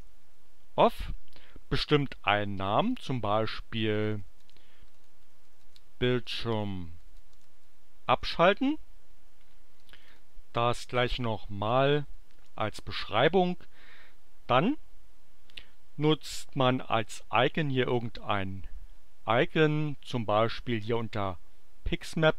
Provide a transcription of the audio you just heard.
of bestimmt einen Namen, zum Beispiel Bildschirm abschalten. Das gleich nochmal als Beschreibung. Dann nutzt man als Icon hier irgendein Icon, zum Beispiel hier unter Pixmap